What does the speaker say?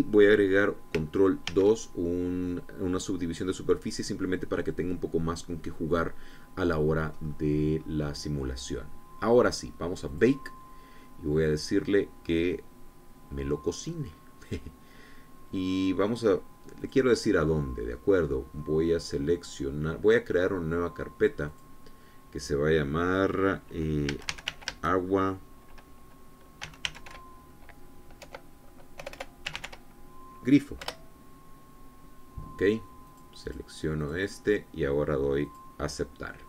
voy a agregar control 2, una subdivisión de superficie, simplemente para que tenga un poco más con que jugar a la hora de la simulación. Ahora sí, vamos a Bake y voy a decirle que me lo cocine. Y le quiero decir a dónde, ¿de acuerdo? Voy a seleccionar, voy a crear una nueva carpeta que se va a llamar agua grifo. Ok, selecciono este y ahora doy a aceptar.